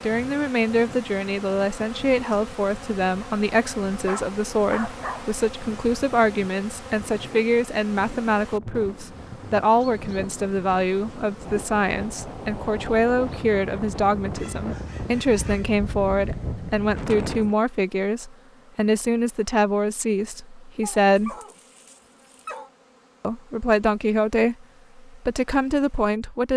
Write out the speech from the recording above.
During the remainder of the journey, the licentiate held forth to them on the excellences of the sword, with such conclusive arguments, and such figures and mathematical proofs, that all were convinced of the value of the science, and Corchuelo cured of his dogmatism. Interest then came forward, and went through 2 more figures, and as soon as the tabors ceased, he said, "Oh," replied Don Quixote, "but to come to the point, what does